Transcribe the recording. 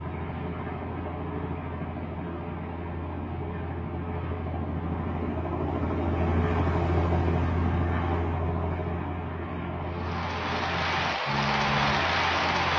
(no speech)